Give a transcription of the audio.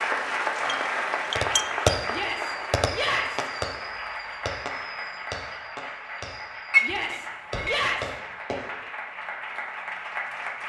(no speech)